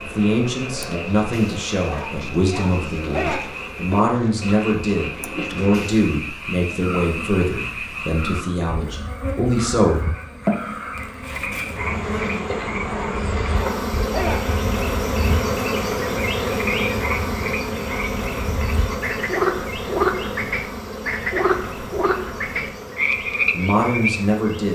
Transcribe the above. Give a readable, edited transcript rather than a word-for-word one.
The ancients had nothing to show but wisdom of the age. The moderns never did, nor do, make their way further than to theology. Only so moderns never did.